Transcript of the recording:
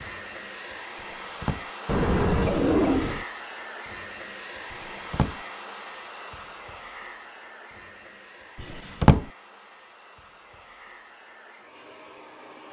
(no speech)